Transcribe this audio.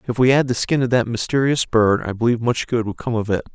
If we add the skin to that mysterious bird, I believe much good will come of it.